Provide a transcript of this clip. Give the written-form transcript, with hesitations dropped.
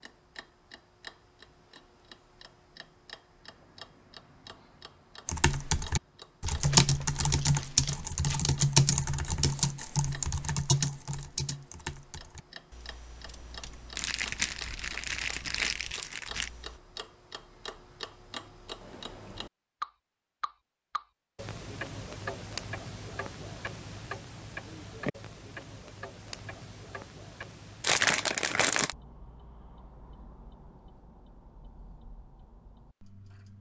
(no speech)